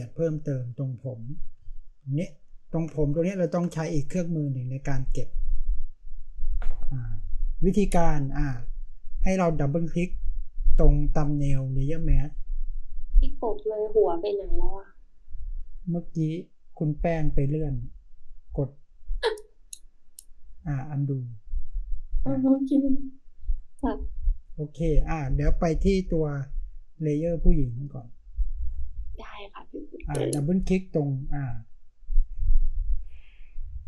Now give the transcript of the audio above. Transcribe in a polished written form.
เพิ่มเติมตรงผมตรงนี้ตรงนี้เราต้องใช้อีกเครื่องมือหนึ่งในการเก็บวิธีการให้เราดับเบิลคลิกตรงตัมเนลเลเยอร์แมสที่กบเลยหัวไปไหนแล้วอะเมื่อกี้คุณแป้งไปเลื่อนกดอันดูโอเคเดี๋ยวไปที่ตัวเลเยอร์ผู้หญิงก่อนได้ค่ะดับเบิลคลิกตรง